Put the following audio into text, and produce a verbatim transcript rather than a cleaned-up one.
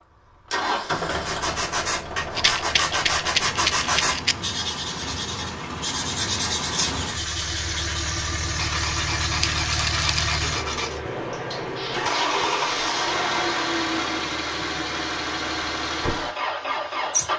(no speech)